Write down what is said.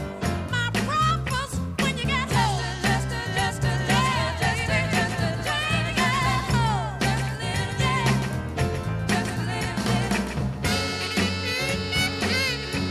(no speech)